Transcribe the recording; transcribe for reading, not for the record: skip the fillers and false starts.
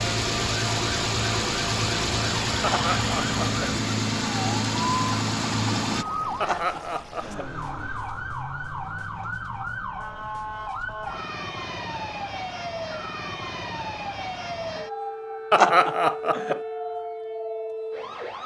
(no speech)